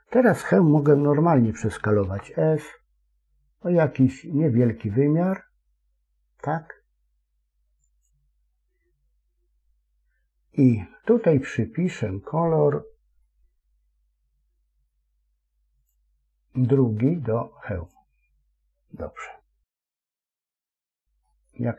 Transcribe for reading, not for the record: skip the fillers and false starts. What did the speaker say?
Teraz hełm mogę normalnie przeskalować S o jakiś niewielki wymiar, tak? I tutaj przypiszę kolor drugi do hełmu. Dobrze. Jak